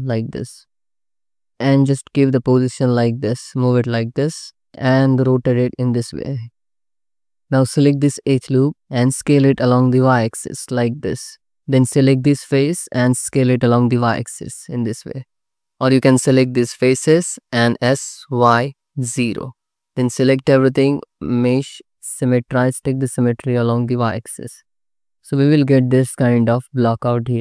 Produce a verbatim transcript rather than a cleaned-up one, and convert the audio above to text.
like this, and just give the position like this, move it like this and rotate it in this way. Now select this H loop and scale it along the y-axis like this. Then select this face and scale it along the y-axis in this way. Or you can select these faces and S Y zero. Then select everything, mesh, symmetrize, take the symmetry along the y-axis. So we will get this kind of block out here.